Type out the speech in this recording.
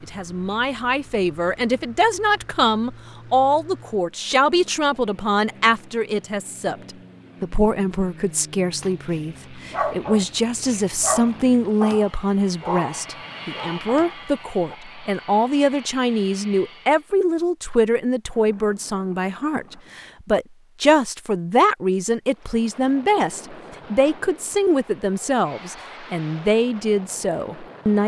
It has my high favor, and if it does not come, all the court shall be trampled upon after it has supped." The poor emperor could scarcely breathe. It was just as if something lay upon his breast. The emperor, the court, and all the other Chinese knew every little twitter in the toy bird song by heart. But just for that reason, it pleased them best. They could sing with it themselves, and they did so.